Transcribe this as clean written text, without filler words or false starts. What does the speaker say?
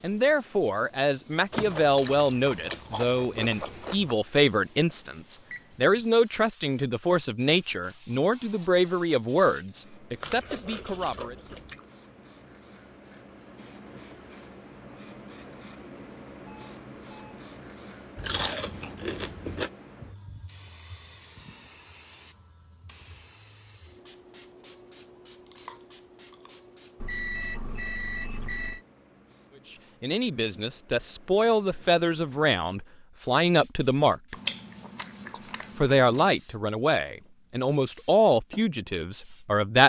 And therefore, as Machiavel well noteth, though in an evil-favoured instance, there is no trusting to the force of nature, nor to the bravery of words, except it be corroborate. Which in any business doth spoil the feathers of round, flying up to the mark. For they are light to run away, and almost all fugitives are of that